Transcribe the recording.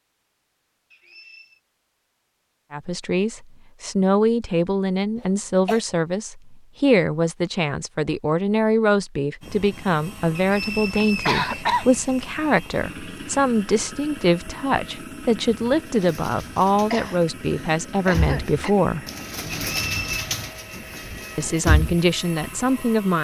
Tapestries, snowy table linen, and silver service, here was the chance for the ordinary roast beef to become a veritable dainty with some character, some distinctive touch that should lift it above all that roast beef has ever meant before. This is on condition that something of mine